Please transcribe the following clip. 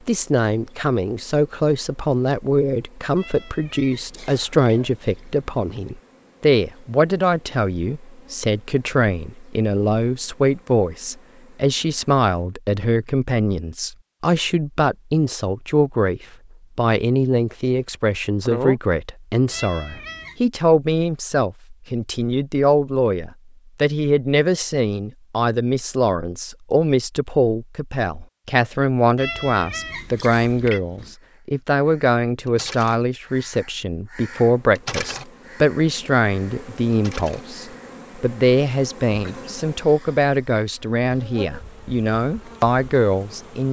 This name coming so close upon that word, comfort produced a strange effect upon him. "There, what did I tell you?" said Katrine, in a low, sweet voice, as she smiled at her companions. "I should but insult your grief by any lengthy expressions of regret and sorrow." "He told me himself," continued the old lawyer, "that he had never seen either Miss Lawrence or Mr. Paul Capel." Katherine wanted to ask the Graham girls if they were going to a stylish reception before breakfast, but restrained the impulse. "But there has been some talk about a ghost around here, you know." 5 girls in